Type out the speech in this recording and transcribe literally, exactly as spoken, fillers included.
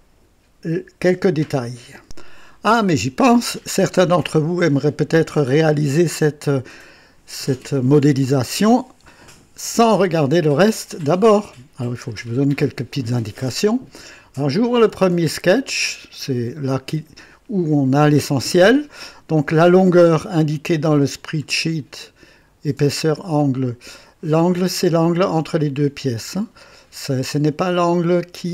quelques détails. Ah, mais j'y pense, certains d'entre vous aimeraient peut-être réaliser cette, cette modélisation sans regarder le reste d'abord. Alors il faut que je vous donne quelques petites indications. Alors j'ouvre le premier sketch, c'est là qui, où on a l'essentiel. Donc la longueur indiquée dans le spreadsheet, épaisseur, angle. L'angle, c'est l'angle entre les deux pièces. Ce n'est pas l'angle qui